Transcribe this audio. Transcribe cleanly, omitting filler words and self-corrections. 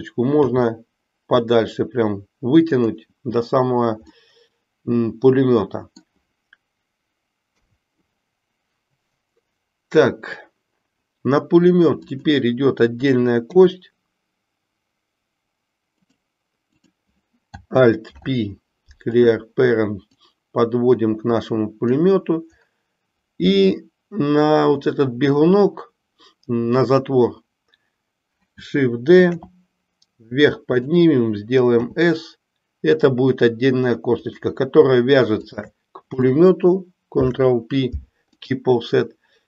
Можно подальше прям вытянуть до самого пулемета. Так, на пулемет теперь идет отдельная кость. Alt-P, Clear Parent подводим к нашему пулемету. И на вот этот бегунок, на затвор, Shift-D, вверх поднимем, сделаем S. Это будет отдельная косточка, которая вяжется к пулемету, Ctrl-P, Keep Offset,